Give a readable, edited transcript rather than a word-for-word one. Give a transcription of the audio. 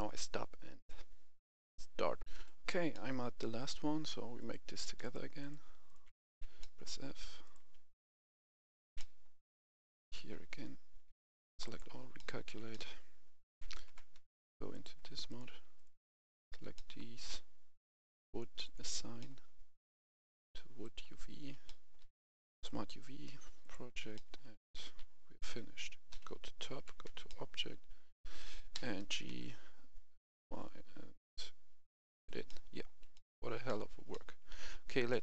Now I stop and start. Okay, I'm at the last one, so we make this together again. Press F. Here again, select all, recalculate. Go into this mode. Select these. Wood assign to wood UV. Smart UV project, and we're finished. Go to top, go to object, and G, Y, and hit it. Yeah, what a hell of a work. Okay, let's